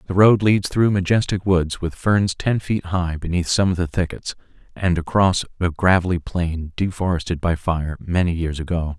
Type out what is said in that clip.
The road leads through majestic woods with ferns 10 feet high beneath some of the thickets, and across a gravelly plain deforested by fire many years ago.